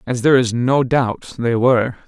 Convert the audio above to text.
as there is no doubt they were.